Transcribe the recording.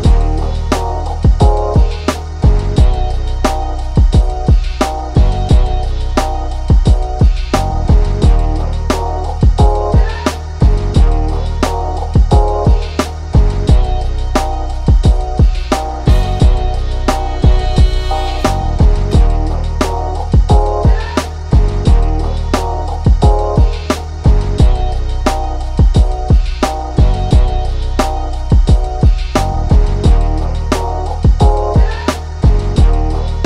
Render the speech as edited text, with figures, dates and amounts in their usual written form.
(no speech)